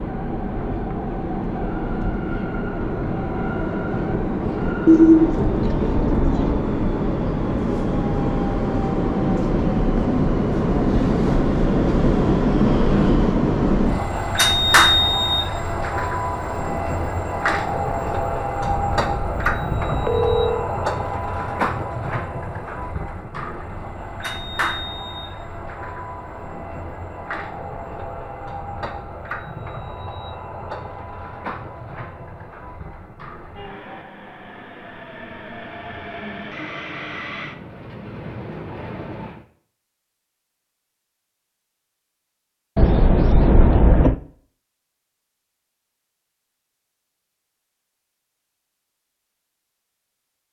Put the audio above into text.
(no speech)